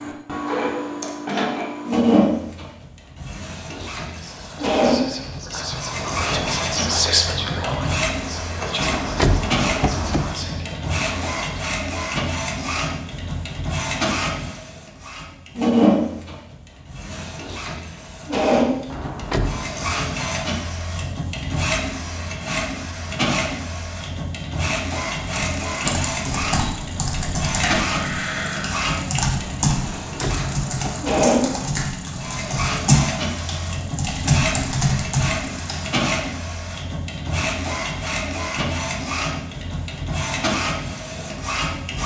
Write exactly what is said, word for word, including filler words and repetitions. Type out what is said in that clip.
(no speech)